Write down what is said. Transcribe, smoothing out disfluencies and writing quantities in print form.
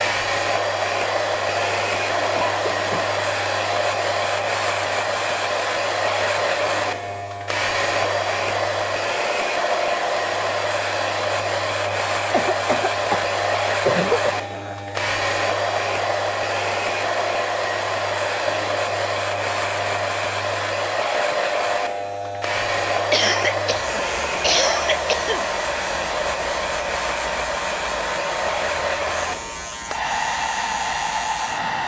(no speech)